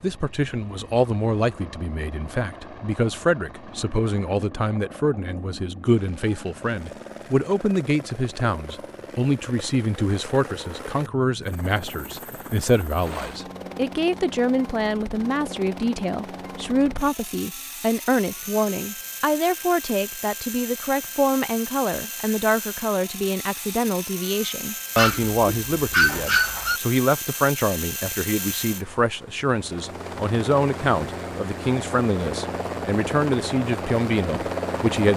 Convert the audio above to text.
This partition was all the more likely to be made, in fact, because Frederick, supposing all the time that Ferdinand was his good and faithful friend, would open the gates of his towns, only to receive into his fortresses conquerors and masters, instead of allies. It gave the German plan with a mastery of detail, shrewd prophecy, and earnest warning. I therefore take that to be the correct form and color, and the darker color to be an accidental deviation. Valentine wanted his liberty again, so he left the French army after he had received fresh assurances on his own account of the king's friendliness, and returned to the siege of Piombino, which he had